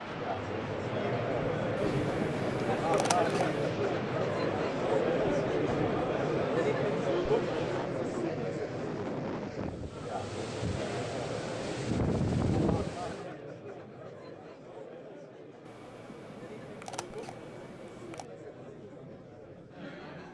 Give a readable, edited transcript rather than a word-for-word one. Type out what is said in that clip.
(no speech)